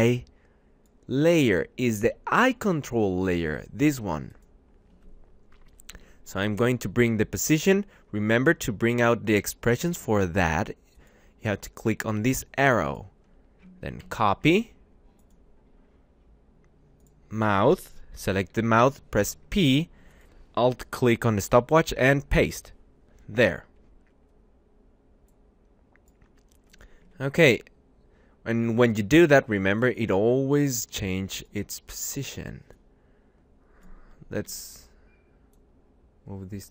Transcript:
layer is the eye control layer, this one. So I'm going to bring the position. Remember to bring out the expressions for that. You have to click on this arrow. Then copy. Mouth. Select the mouth, press P. Alt click on the stopwatch and paste. There. Okay. And when you do that, remember it always changes its position. Let's move this